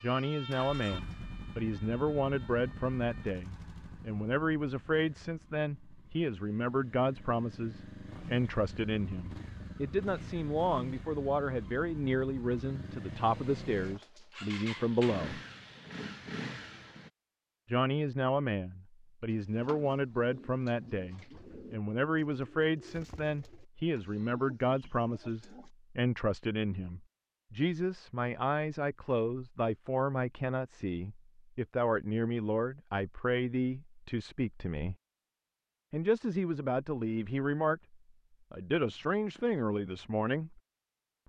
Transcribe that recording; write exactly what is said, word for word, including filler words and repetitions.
Johnny is now a man, but he has never wanted bread from that day. And whenever he was afraid since then, he has remembered God's promises and trusted in him. It did not seem long before the water had very nearly risen to the top of the stairs leading from below. Johnny is now a man, but he has never wanted bread from that day. And whenever he was afraid since then, he has remembered God's promises and trusted in him. Jesus, my eyes I close, thy form I cannot see. If thou art near me, Lord, I pray thee to speak to me. And just as he was about to leave, he remarked, I did a strange thing early this morning.